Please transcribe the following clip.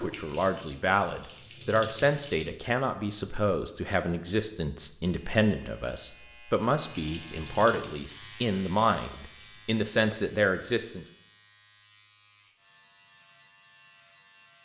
which were largely valid, that our sense data cannot be supposed to have an existence independent of us, but must be, in part at least, in the mind, in the sense that their existence